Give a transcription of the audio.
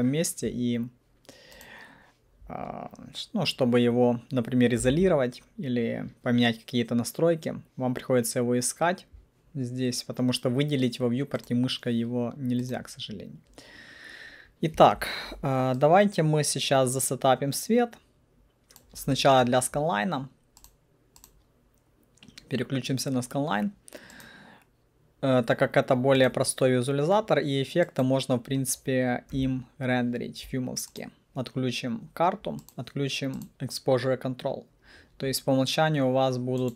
месте и ну, чтобы его, например, изолировать или поменять какие-то настройки, вам приходится его искать здесь, потому что выделить во вьюпорте мышкой его нельзя, к сожалению. Итак, давайте мы сейчас засетапим свет. Сначала для сканлайна. Переключимся на сканлайн. Так как это более простой визуализатор, и эффекты можно, в принципе, им рендерить фьюмовски. Отключим карту, отключим Exposure Control. То есть по умолчанию у вас будут